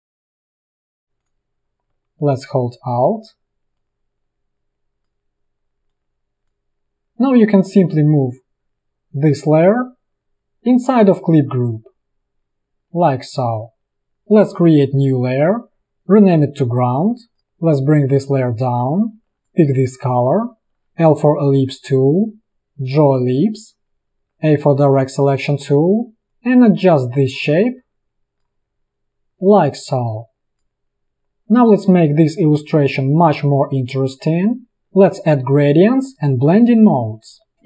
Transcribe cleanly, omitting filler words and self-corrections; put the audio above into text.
Let's hold Alt. Now you can simply move this layer inside of Clip Group, like so. Let's create new layer, rename it to Ground. Let's bring this layer down, pick this color, L for Ellipse tool, draw ellipse, A for Direct Selection tool, and adjust this shape, like so. Now let's make this illustration much more interesting. Let's add gradients and blending modes.